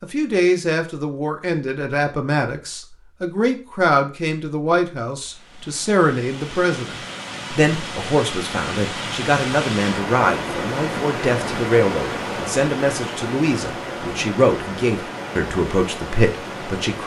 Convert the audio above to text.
A few days after the war ended at Appomattox, a great crowd came to the White House to serenade the president. Then a horse was found, and she got another man to ride from life or death to the railroad and send a message to Louisa, which she wrote and gave her to approach the pit, but she